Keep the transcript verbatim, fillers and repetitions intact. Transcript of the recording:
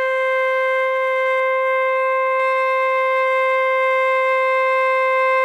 (no speech)